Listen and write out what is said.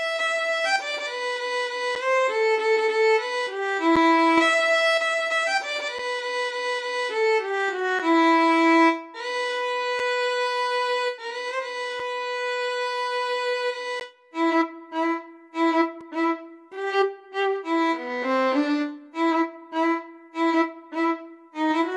(no speech)